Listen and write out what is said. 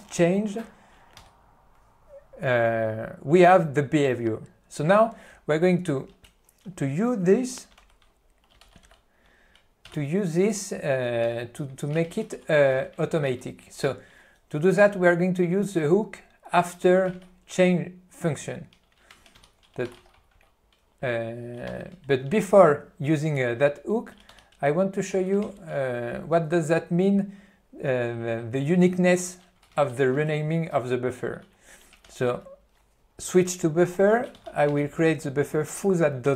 change, we have the behavior. So now we're going to use this to make it automatic. So to do that, we are going to use the hook after change function. But before using that hook, I want to show you what does that mean, the uniqueness of the renaming of the buffer. So switch to buffer, I will create the buffer foo that does